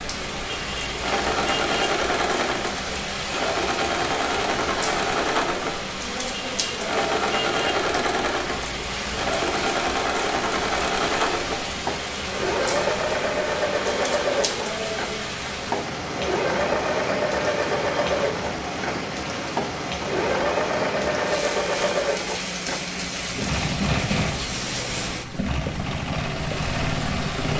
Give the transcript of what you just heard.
(no speech)